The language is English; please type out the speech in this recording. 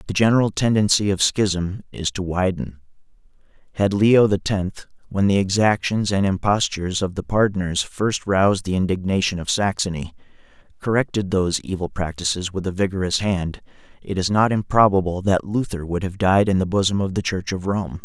The general tendency of schism is to widen. Had Leo X, when the exactions and impostures of the Pardoners first roused the indignation of Saxony, corrected those evil practices with a vigorous hand, it is not improbable that Luther would have died in the bosom of the Church of Rome.